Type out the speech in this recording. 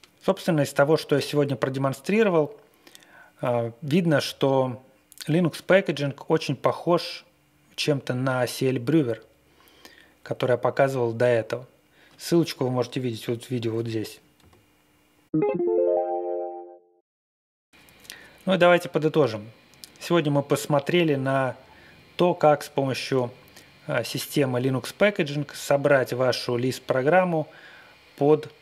Собственно, из того, что я сегодня продемонстрировал, видно, что Linux Packaging очень похож чем-то на CL Brewer, который я показывал до этого. Ссылочку вы можете видеть вот в видео вот здесь. Ну и давайте подытожим. Сегодня мы посмотрели на то, как с помощью системы Linux Packaging собрать вашу LISP-программу под